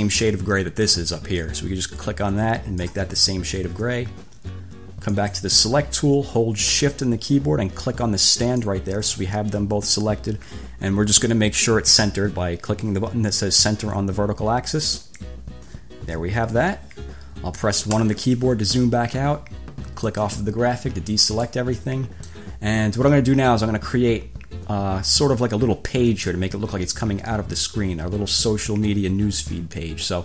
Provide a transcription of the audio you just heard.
same shade of gray that this is up here. So we can just click on that and make that the same shade of gray. Come back to the select tool, hold shift in the keyboard and click on the stand right there so we have them both selected. And we're just going to make sure it's centered by clicking the button that says center on the vertical axis. There we have that. I'll press 1 on the keyboard to zoom back out, click off of the graphic to deselect everything. And what I'm going to do now is I'm going to create sort of like a little page here to make it look like it's coming out of the screen, our little social media newsfeed page. So